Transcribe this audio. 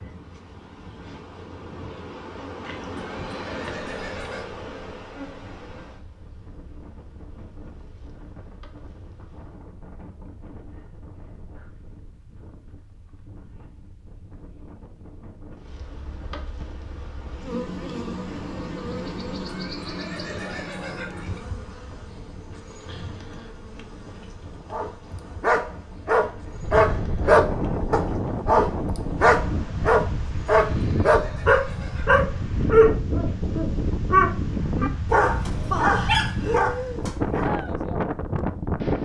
(no speech)